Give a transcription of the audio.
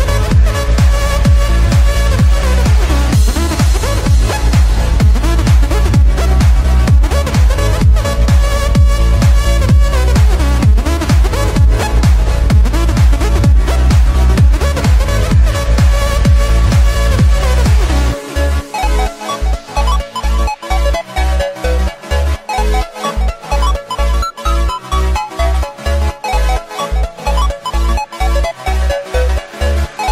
(no speech)